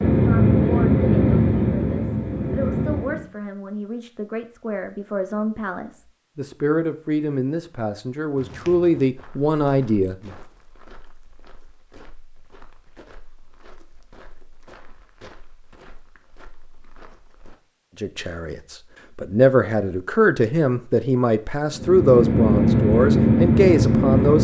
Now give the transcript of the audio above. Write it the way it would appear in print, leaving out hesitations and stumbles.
Tommy warned the Mango King of this, but it was still worse for him when he reached the great square before his own palace. The spirit of freedom in this passenger was truly the one idea. Chariots, but never had it occurred to him that he might pass through those bronze doors and gaze upon those